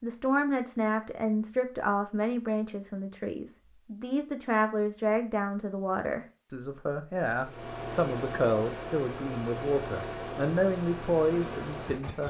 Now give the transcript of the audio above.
The storm had snapped and stripped off many branches from the trees. These the travelers dragged down to the water. Of her hair, some of the curls still green with water, and knowingly poised and pinned her